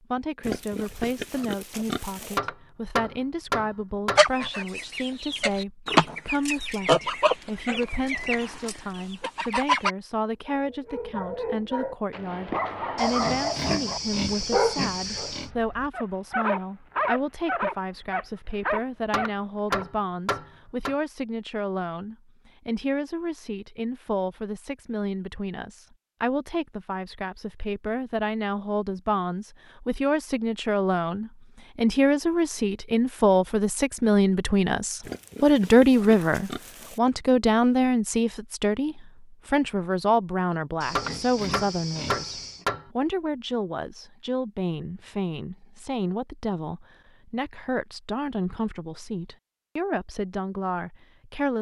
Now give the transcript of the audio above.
Monte Cristo replaced the notes in his pocket with that indescribable expression which seemed to say, "Come, reflect. If you repent, there is still time." The banker saw the carriage of the Count enter the courtyard, and advanced to meet him with a sad, though affable smile. "I will take the 5 scraps of paper that I now hold as bonds, with your signature alone, and here is a receipt in full for the 6 million between us." "I will take the 5 scraps of paper that I now hold as bonds, with your signature alone, and here is a receipt in full for the 6 million between us." "What a dirty river! Want to go down there and see if it's dirty?" "French rivers all brown or black, so were southern rivers." "Wonder where Jill was. Jill Sane, what the devil? Neck hurts, darned uncomfortable seat." "Europe," said Danglars, careless